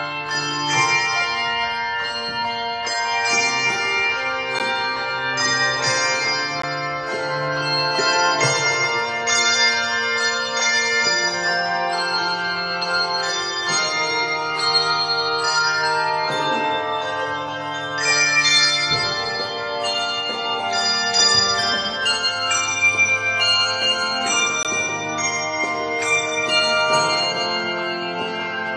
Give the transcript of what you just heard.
(no speech)